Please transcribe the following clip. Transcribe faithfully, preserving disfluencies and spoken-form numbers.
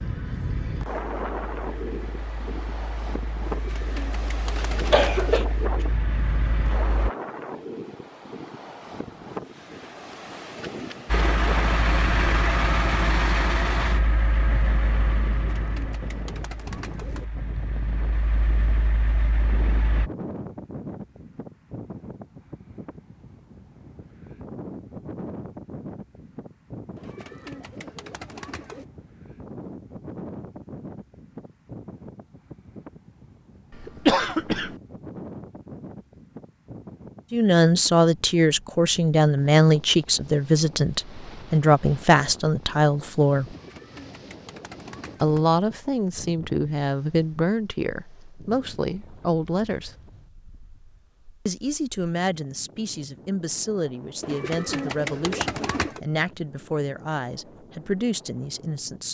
Two nuns saw the tears coursing down the manly cheeks of their visitant and dropping fast on the tiled floor. A lot of things seem to have been burned here, mostly old letters. It is easy to imagine the species of imbecility which the events of the Revolution, enacted before their eyes, had produced in these innocent souls.